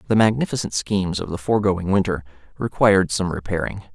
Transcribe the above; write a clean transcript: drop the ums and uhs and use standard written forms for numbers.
The magnificent schemes of the foregoing winter required some repairing.